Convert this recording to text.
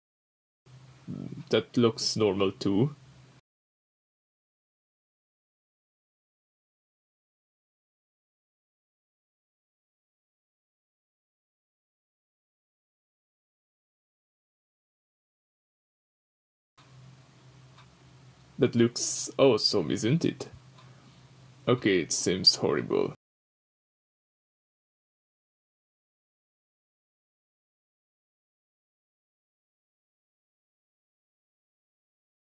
That looks normal too. That looks awesome, isn't it? Okay, it seems horrible.